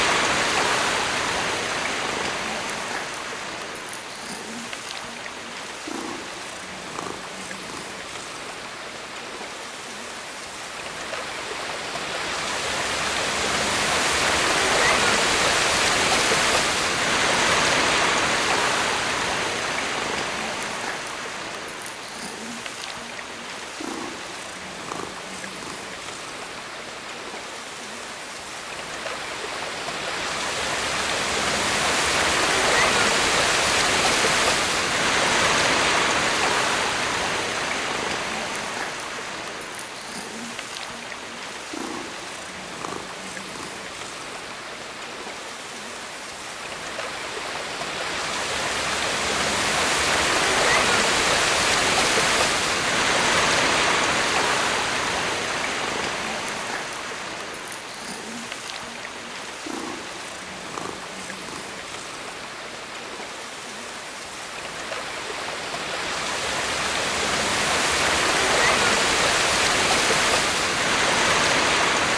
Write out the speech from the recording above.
(no speech)